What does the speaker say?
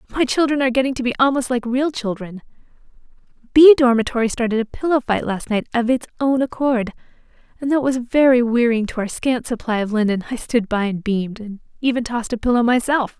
My children are getting to be almost like real children. B dormitory started a pillow fight last night of its own accord, and though it was very wearying to our scant supply of linen, I stood by and beamed, and even tossed a pillow myself.